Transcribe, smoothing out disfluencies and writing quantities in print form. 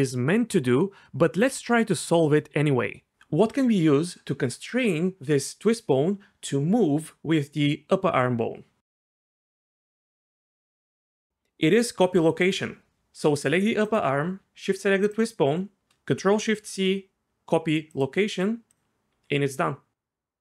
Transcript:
is meant to do, but let's try to solve it anyway. What can we use to constrain this twist bone to move with the upper arm bone? It is copy location. So select the upper arm, shift select the twist bone, Control-Shift-C, copy location, and it's done.